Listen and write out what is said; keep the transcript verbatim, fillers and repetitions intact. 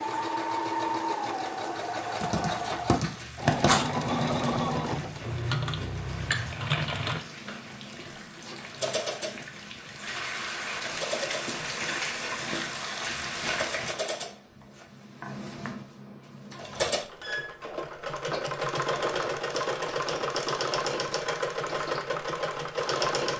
(no speech)